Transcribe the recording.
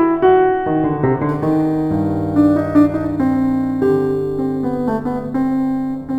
(no speech)